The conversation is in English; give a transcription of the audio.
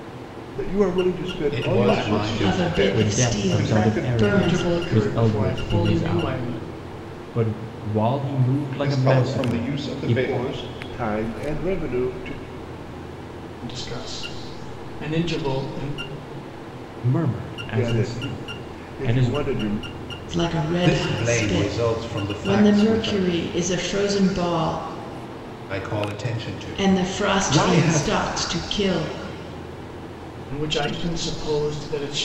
But you are willing to spend all your resources to but while he moved like a mouse from the use of the force, time, and revenue to discuss an interval and murmur as and his it's like a red spit. Results from the when the mercury is a frozen ball, I call attention to, and the frost fiend starts to kill, in which I even supposed that it